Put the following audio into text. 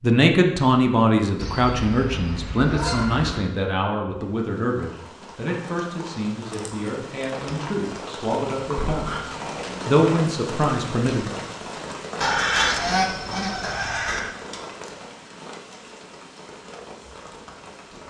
The naked, tawny bodies of the crouching urchins blended so nicely at that hour with the withered herbage that at first it seemed as if the earth had, in truth, swallowed up their bones, though when surprise permitted them.